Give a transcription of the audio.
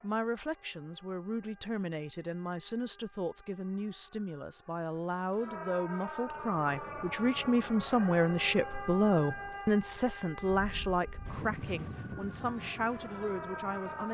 My reflections were rudely terminated, and my sinister thoughts given new stimulus, by a loud though muffled cry which reached me from somewhere in the ship below. An incessant lash-like cracking, when some shouted words which I was unable